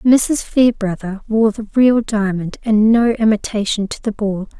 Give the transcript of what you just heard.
Mrs. Fairbrother wore the real diamond and no imitation to the ball,